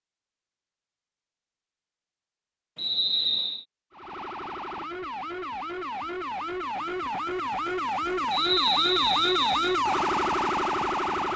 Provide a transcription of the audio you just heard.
(no speech)